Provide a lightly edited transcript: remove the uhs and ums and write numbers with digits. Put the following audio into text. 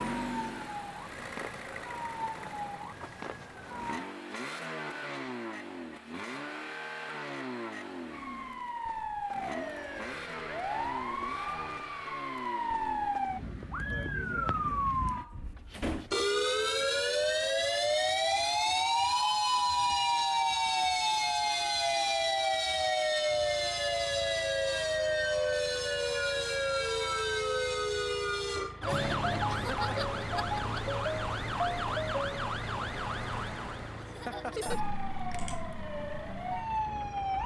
(no speech)